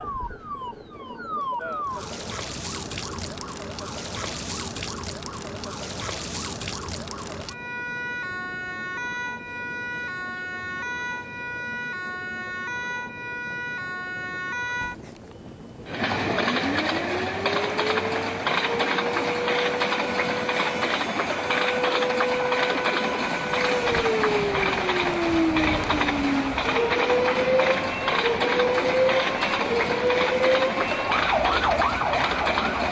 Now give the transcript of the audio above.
(no speech)